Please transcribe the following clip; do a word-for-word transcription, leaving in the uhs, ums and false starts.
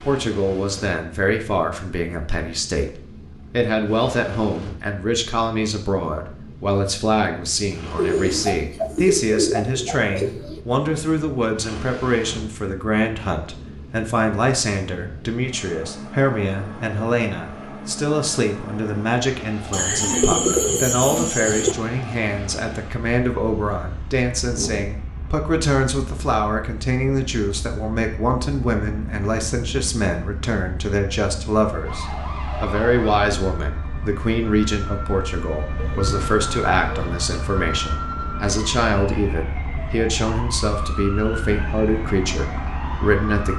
Portugal was then very far from being a petty state. It had wealth at home and rich colonies abroad, while its flag was seen on every sea. Theseus and his train wander through the woods in preparation for the grand hunt, and find Lysander, Demetrius, Hermia, and Helena still asleep under the magic influence of Puck. Then all the fairies, joining hands at the command of Oberon, dance and sing. Puck returns with the flower containing the juice that will make wanton women and licentious men return to their just lovers. A very wise woman, the Queen Regent of Portugal, was the first to act on this information. As a child even, he had shown himself to be no faint-hearted creature, written at the